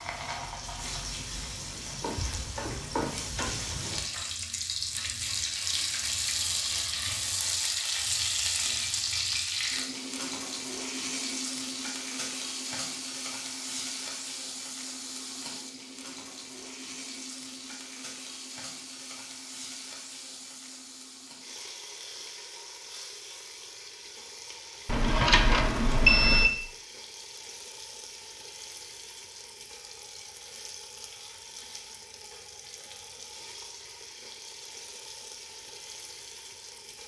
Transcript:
(no speech)